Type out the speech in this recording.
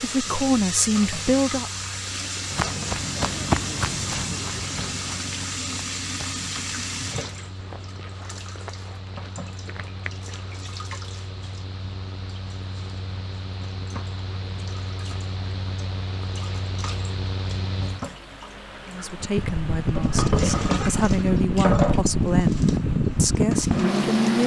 Every corner seemed filled up. Were taken by the masters as having only one possible end, scarcely even